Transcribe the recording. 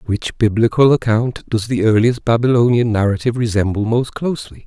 Which biblical account does the earliest Babylonian narrative resemble most closely?